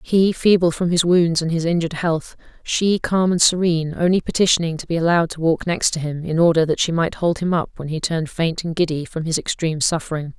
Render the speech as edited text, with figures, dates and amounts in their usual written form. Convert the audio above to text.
He, feeble from his wounds and his injured health, she calm and serene, only petitioning to be allowed to walk next to him in order that she might hold him up when he turned faint and giddy from his extreme suffering.